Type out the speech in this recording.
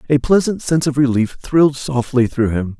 A pleasant sense of relief thrilled softly through him.